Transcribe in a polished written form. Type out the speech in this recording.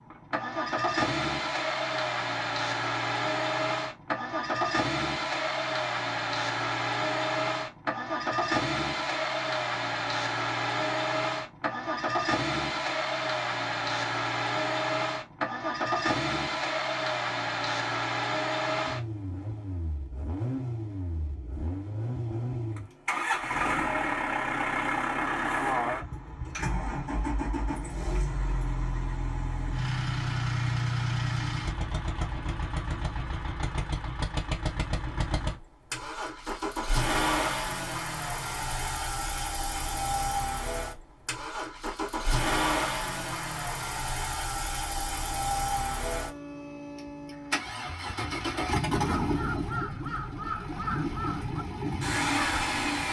(no speech)